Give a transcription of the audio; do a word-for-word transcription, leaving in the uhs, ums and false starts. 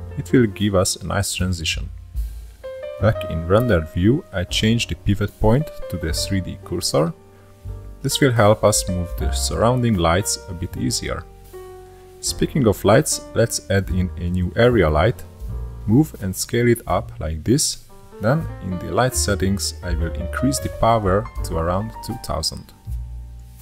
it will give us a nice transition. Back in rendered view, I changed the pivot point to the three D cursor. This will help us move the surrounding lights a bit easier. Speaking of lights, let's add in a new area light. Move and scale it up like this. Then, in the light settings, I will increase the power to around two thousand.